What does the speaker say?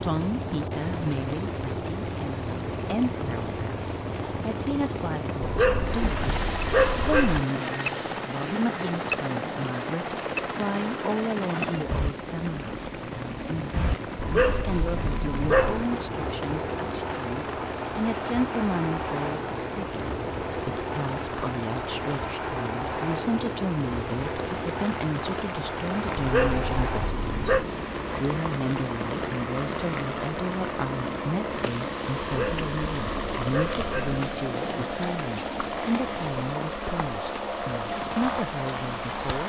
John Peter, Mary, Betty, Henriette, and Laura had been at Firecourt 2 weeks when one day Bobby McGinnis heard Margaret crying all alone in the old summer-house down in the valley. Mrs. Kendall had given the full instructions as to drinks and had sent the money for 6 tickets. His grasp of the outstretched hand loosened to tell Margaret, as if in answer to the stern determination of his voice, drew her hand away and raised her head until her eyes met his and told her no. The music then, too, was silent, and the piano was closed. "Now, it's not a holiday, that's all,"